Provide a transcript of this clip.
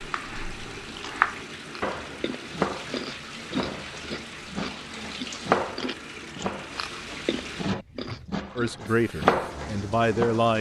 Greater, and by their lives